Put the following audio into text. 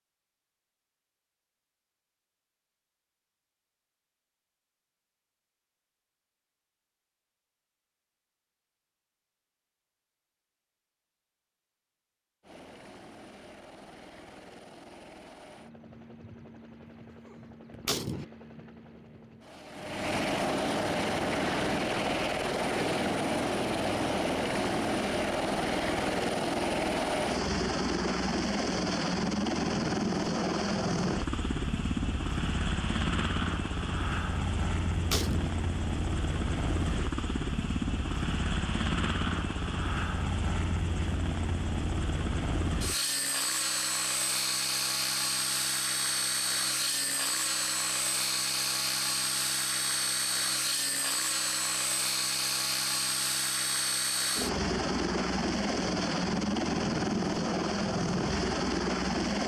(no speech)